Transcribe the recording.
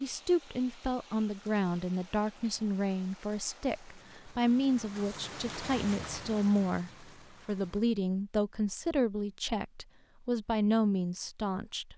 He stooped and felt on the ground in the darkness and rain for a stick, by means of which to tighten it still more, for the bleeding, though considerably checked, was by no means staunched.